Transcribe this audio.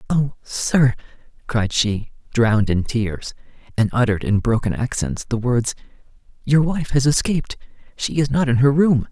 "Oh, sir," cried she, drowned in tears, and uttered in broken accents the words, "Your wife has escaped. She is not in her room.